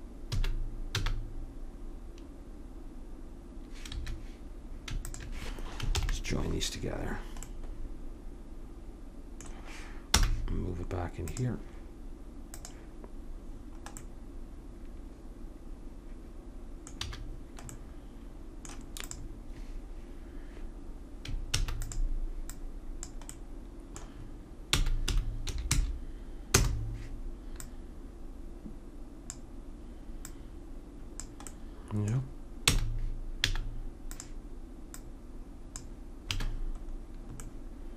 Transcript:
Let's join these together. Move it back in here. Yep.